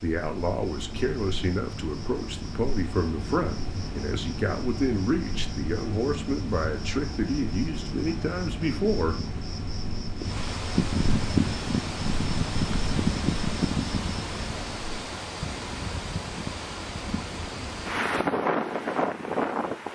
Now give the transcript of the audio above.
The outlaw was careless enough to approach the pony from the front, and as he got within reach, the young horseman, by a trick that he had used many times before,